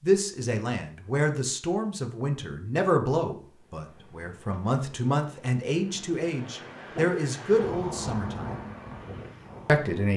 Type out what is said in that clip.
This is a land where the storms of winter never blow, but where from month to month and age to age, there is good old summertime. In